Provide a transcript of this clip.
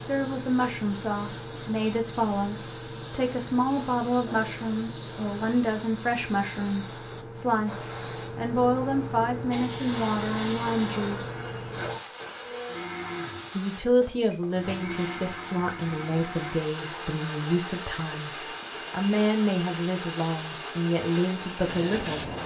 Serve with a mushroom sauce, made as follows. Take a small bottle of mushrooms, or 1 dozen fresh mushrooms, sliced, and boil them 5 minutes in water and lime juice. The utility of living consists not in the length of days, but in the use of time. A man may have lived long, and yet lived but a little.